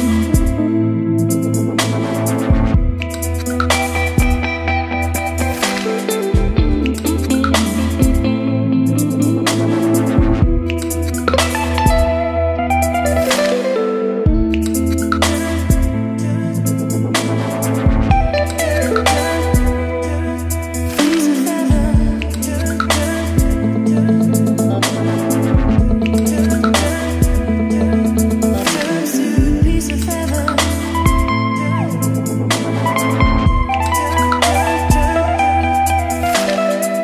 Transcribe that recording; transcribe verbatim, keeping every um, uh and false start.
(no speech)